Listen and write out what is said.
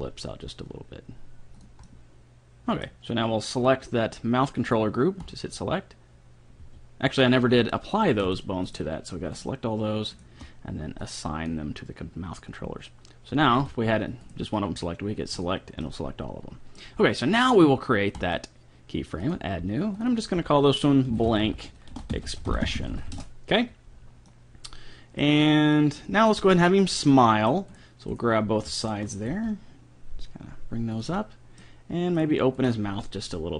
ellipse out just a little bit. Okay, so now we'll select that mouth controller group. Just hit select. Actually, I never did apply those bones to that, so we got to select all those and then assign them to the mouth controllers. So now, if we had just one of them selected, we hit select and it'll select all of them. Okay, so now we will create that keyframe, add new, and I'm just going to call this one blank expression. Okay? And now let's go ahead and have him smile. So we'll grab both sides there, just kind of bring those up, and maybe open his mouth just a little